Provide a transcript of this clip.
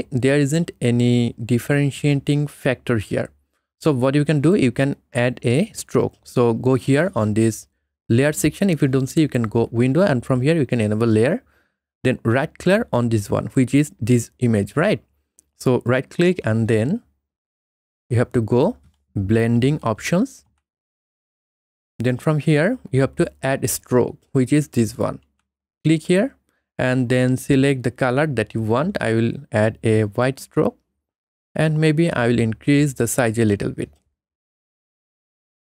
there isn't any differentiating factor here. So what you can do, you can add a stroke. So go here on this layer section. If you don't see, you can go window, and from here you can enable layer, then right click on this one, which is this image, right? So right click, and then you have to go blending options. Then from here you have to add a stroke, which is this one. Click here and then select the color that you want. I will add a white stroke, and maybe I will increase the size a little bit.